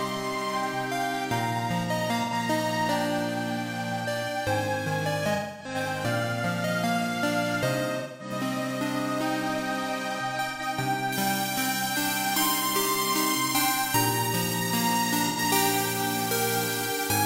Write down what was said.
(no speech)